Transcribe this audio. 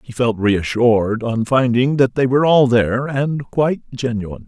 He felt reassured on finding that they were all there and quite genuine.